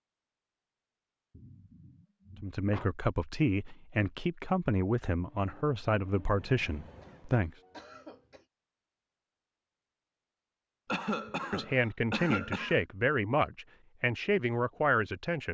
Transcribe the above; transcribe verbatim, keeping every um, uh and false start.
to make her cup of tea and keep company with him on her side of the partition. Thanks. His hand continued to shake very much, and shaving requires attention.